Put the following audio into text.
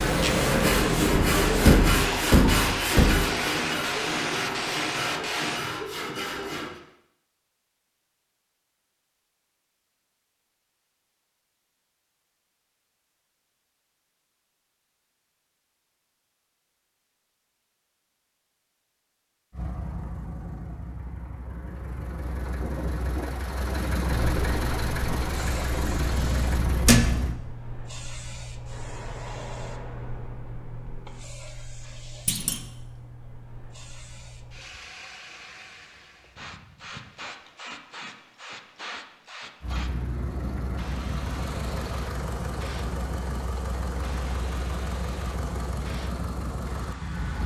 (no speech)